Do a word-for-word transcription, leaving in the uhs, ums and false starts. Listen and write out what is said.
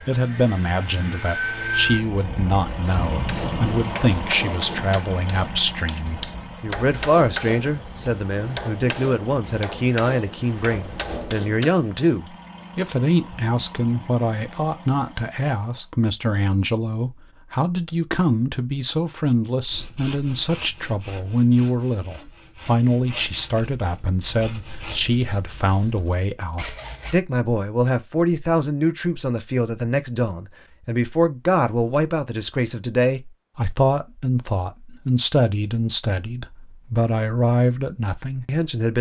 It had been imagined that she would not know, and would think she was traveling upstream. "You've rid far, stranger," said the man, who Dick knew at once had a keen eye and a keen brain. "And you're young, too." "If it ain't asking what I ought not to ask, Mister Angelo, how did you come to be so friendless and in such trouble when you were little?" Finally she started up and said she had found a way out. "Dick, my boy, we'll have forty thousand new troops on the field at the next dawn, and before God we'll wipe out the disgrace of today." I thought and thought, and studied and studied, but I arrived at nothing. Apprehension had been